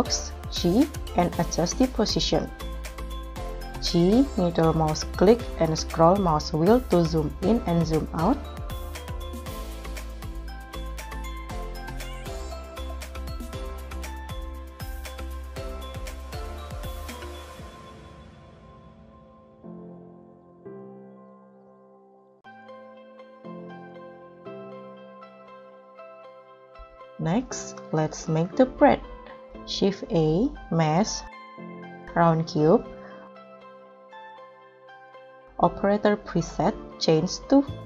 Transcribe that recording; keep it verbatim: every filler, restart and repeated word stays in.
box G and adjust the position. G, neutral mouse click and scroll mouse wheel to zoom in and zoom out. Next, let's make the bread. Shift A, mesh, round cube. Operator preset change to